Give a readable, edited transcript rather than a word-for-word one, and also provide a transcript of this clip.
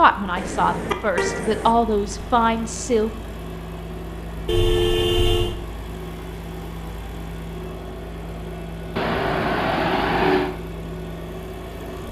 thought when I saw them first that all those fine silk...